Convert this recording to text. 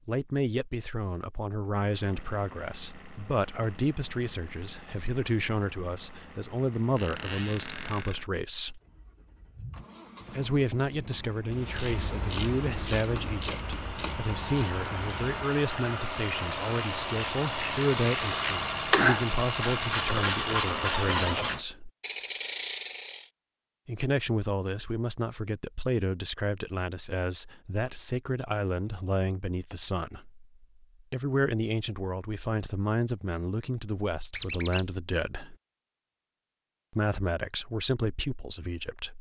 Light may yet be thrown upon her rise and progress, but our deepest researches have hitherto shown her to us as only the mother of a most accomplished race. As we have not yet discovered any trace of the rude, savage Egypt, but have seen her in her very earliest manifestations already skillful, erudite, and strong, it is impossible to determine the order of her inventions. In connection with all this, we must not forget that Plato described Atlantis as that sacred island lying beneath the sun. Everywhere in the ancient world we find the minds of men looking to the west for the land of the dead. Mathematics were simply pupils of Egypt.